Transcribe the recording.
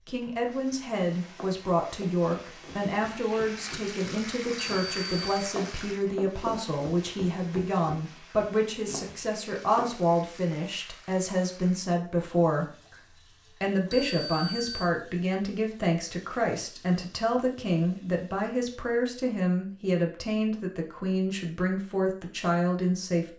King Edwin's head was brought to York, and afterwards taken into the church of the blessed Peter the Apostle, which he had begun, but which his successor Oswald finished, as has been said before. And the Bishop on his part began to give thanks to Christ, and to tell the King that by his prayers to Him he had obtained that the Queen should bring forth the child in safety.